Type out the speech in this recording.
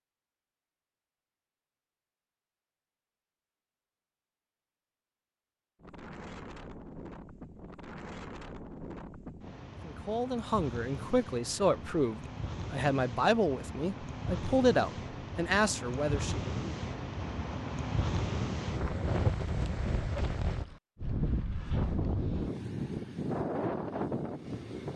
Cold and hunger, and quickly so it proved. I had my Bible with me. I pulled it out and asked her whether she would read.